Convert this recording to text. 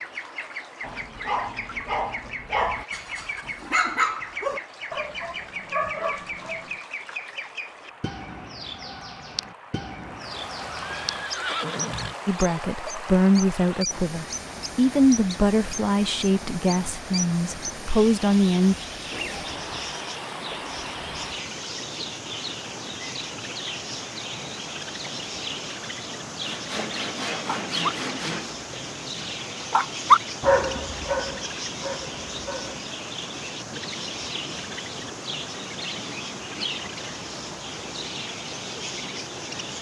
A bracket burned without a quiver. Even the butterfly-shaped gas flames posed on the end